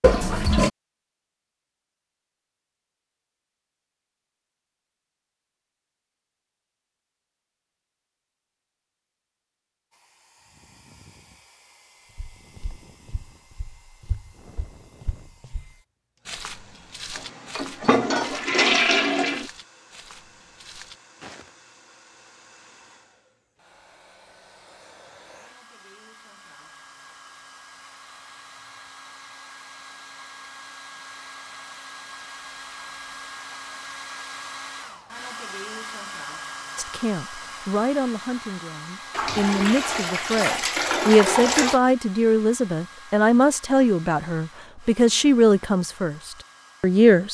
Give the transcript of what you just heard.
Camp, right on the hunting ground, in the midst of the fray. We have said goodbye to dear Elizabeth, and I must tell you about her, because she really comes first. For years,